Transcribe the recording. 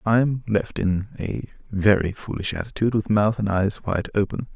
I'm left in a very foolish attitude with mouth and eyes wide open.